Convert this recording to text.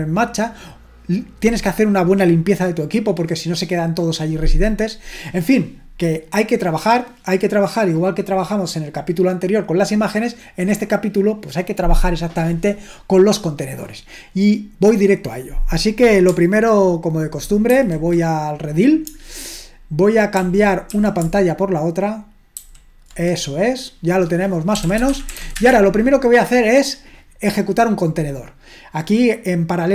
en marcha. Tienes que hacer una buena limpieza de tu equipo porque si no se quedan todos allí residentes. En fin, que hay que trabajar igual que trabajamos en el capítulo anterior con las imágenes. En este capítulo pues hay que trabajar exactamente con los contenedores y voy directo a ello. Así que lo primero, como de costumbre, me voy al redil, voy a cambiar una pantalla por la otra. Eso es, ya lo tenemos más o menos. Y ahora lo primero que voy a hacer es ejecutar un contenedor. Aquí en paralelo